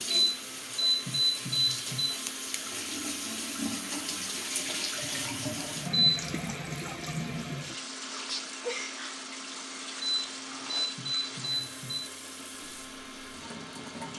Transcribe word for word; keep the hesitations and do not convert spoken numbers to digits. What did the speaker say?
(no speech)